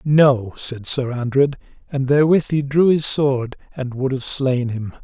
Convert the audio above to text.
"No," said Sir Andred, and therewith he drew his sword, and would have slain him.